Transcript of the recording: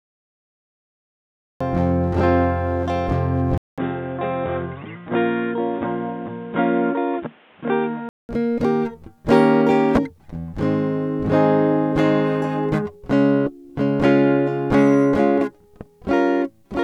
(no speech)